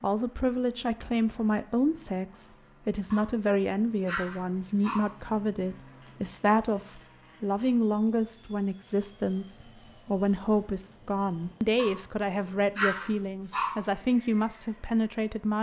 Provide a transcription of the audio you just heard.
All the privilege I claim for my own sex, it is not a very enviable one, you need not covet it, is that of loving longest when existence or when hope is gone. In days could I have read your feelings, as I think you must have penetrated mine.